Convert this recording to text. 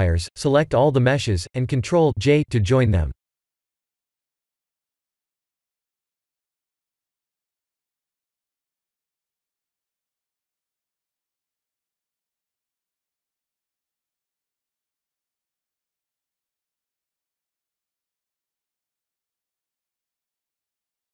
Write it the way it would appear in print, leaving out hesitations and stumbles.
identifiers, select all the meshes, and Ctrl+J to join them.